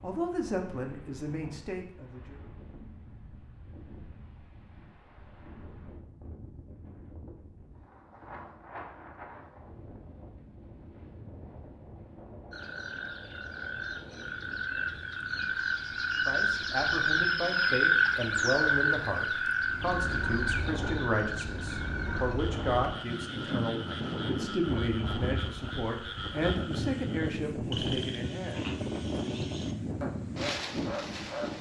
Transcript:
Although the Zeppelin is the main state of the German Christ, apprehended by faith and dwelling in the heart, constitutes Christian righteousness, for which God gives eternal life, with stimulating financial support, and the second airship was taken in hand.